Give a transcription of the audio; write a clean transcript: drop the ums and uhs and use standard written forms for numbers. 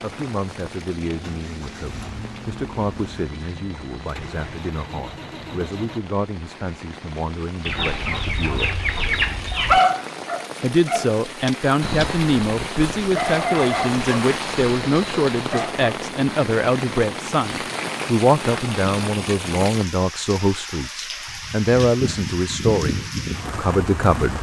A few months after Villier's meeting with Toby, Mr. Clark was sitting as usual by his after-dinner hearth, resolutely guarding his fancies from wandering in the direction of the bureau. I did so, and found Captain Nemo busy with calculations in which there was no shortage of X and other algebraic signs. We walked up and down one of those long and dark Soho streets, and there I listened to his story, cupboard to cupboard,